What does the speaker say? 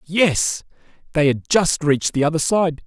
Yes! They had just reached the other side.